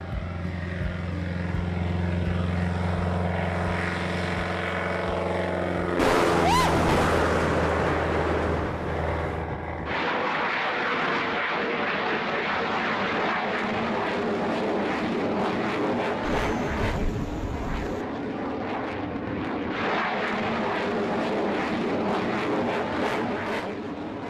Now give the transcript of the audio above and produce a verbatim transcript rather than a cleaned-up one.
(no speech)